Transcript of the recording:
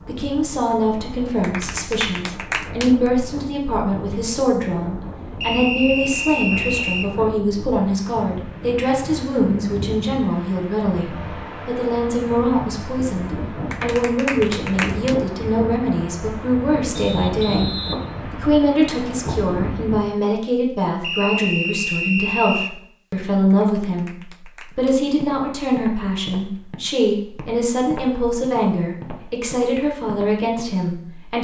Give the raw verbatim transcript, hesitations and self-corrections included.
The king saw enough to confirm his suspicions, and he burst into the apartment with his sword drawn, and had nearly slain Tristram before he was put on his guard. They dressed his wounds, which in general healed readily, but the lance of Moraunt was poisoned, and one wound which it made yielded to no remedies, but grew worse day by day. The queen undertook his cure, and by a medicated bath gradually restored him to health. She fell in love with him, but as he did not return her passion, she, in a sudden impulse of anger, excited her father against him, and